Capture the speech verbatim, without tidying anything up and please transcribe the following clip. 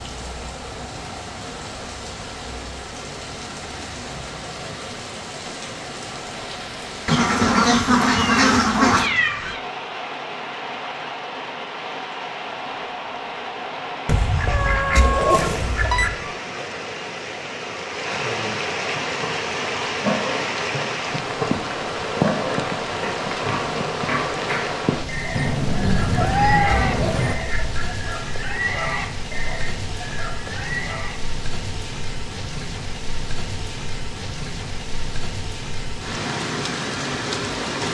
(no speech)